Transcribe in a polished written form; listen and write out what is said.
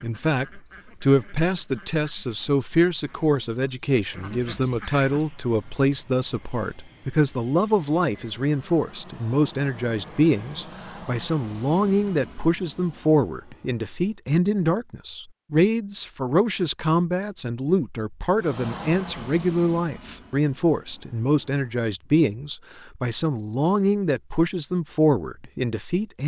In fact, to have passed the tests of so fierce a course of education gives them a title to a place thus apart, because the love of life is reinforced in most energized beings by some longing that pushes them forward, in defeat and in darkness. Raids, ferocious combats, and loot are part of an ant's regular life, reinforced in most energized beings by some longing that pushes them forward, in defeat